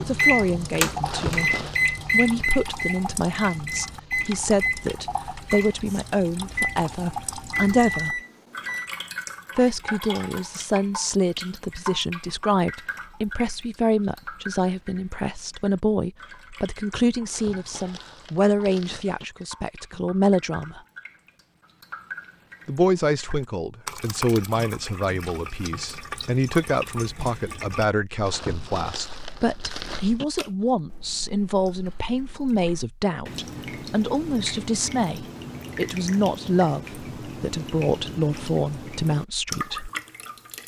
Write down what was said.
that Florian gave them to me. When he put them into my hands, he said that they were to be my own forever and ever. First coup d'oeil as the sun slid into the position described impressed me very much as I have been impressed when a boy by the concluding scene of some well-arranged theatrical spectacle or melodrama. The boy's eyes twinkled, and so would mine at so valuable a piece, and he took out from his pocket a battered cowskin flask. But he was at once involved in a painful maze of doubt, and almost of dismay. It was not love that had brought Lord Fawn to Mount Street.